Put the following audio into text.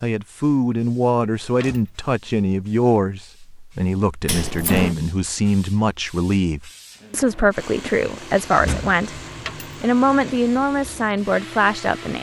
I had food and water, so I didn't touch any of yours." And he looked at Mr. Damon, who seemed much relieved. This was perfectly true, as far as it went. In a moment, the enormous signboard flashed out the name,